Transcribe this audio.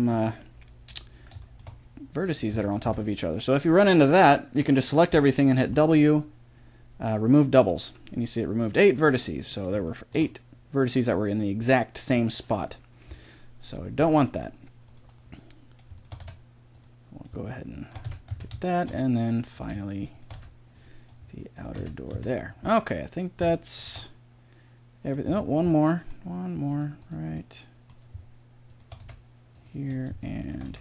vertices that are on top of each other. So if you run into that, you can just select everything and hit W, remove doubles, and you see it removed 8 vertices. So there were 8 vertices that were in the exact same spot. So I don't want that. We'll go ahead and get that, and then finally the outer door there. Okay, I think that's everything. Oh, one more right here and